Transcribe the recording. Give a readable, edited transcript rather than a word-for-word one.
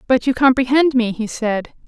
"But you comprehend me," he said.